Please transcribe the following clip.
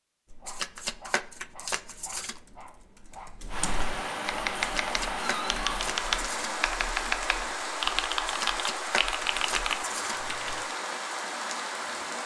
(no speech)